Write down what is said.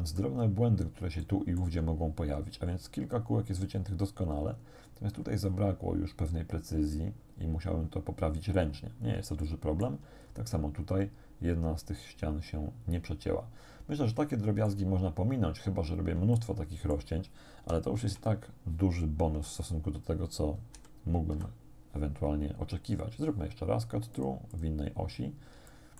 z drobne błędy, które się tu i ówdzie mogą pojawić, a więc kilka kółek jest wyciętych doskonale, natomiast tutaj zabrakło już pewnej precyzji i musiałem to poprawić ręcznie. Nie jest to duży problem. Tak samo tutaj jedna z tych ścian się nie przecięła. Myślę, że takie drobiazgi można pominąć, chyba że robię mnóstwo takich rozcięć, ale to już jest tak duży bonus w stosunku do tego, co mógłbym ewentualnie oczekiwać. Zróbmy jeszcze raz cut through w innej osi.